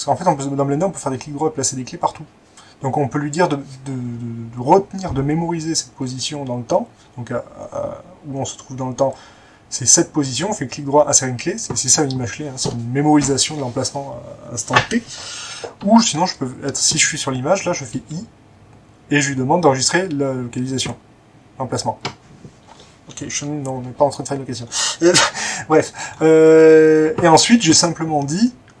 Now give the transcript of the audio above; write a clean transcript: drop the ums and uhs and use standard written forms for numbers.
Parce qu'en fait, dans Blender, on peut faire des clics droits et placer des clés partout. Donc on peut lui dire de retenir, de mémoriser cette position dans le temps. Donc où on se trouve dans le temps, c'est cette position. On fait clic droit, insérer une clé. C'est ça une image clé, hein, c'est une mémorisation de l'emplacement instant T. Ou sinon, je peux être, si je suis sur l'image, là je fais I, et je lui demande d'enregistrer la localisation, l'emplacement. Ok, non, on n'est pas en train de faire une location. Bref. Et ensuite, j'ai simplement dit,